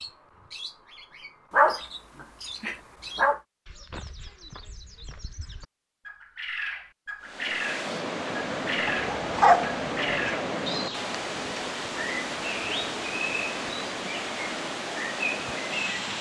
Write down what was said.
(no speech)